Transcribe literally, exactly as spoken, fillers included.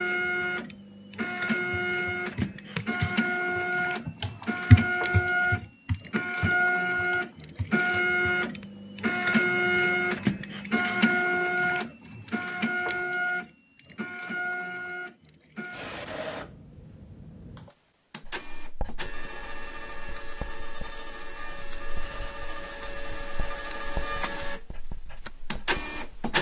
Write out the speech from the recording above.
(no speech)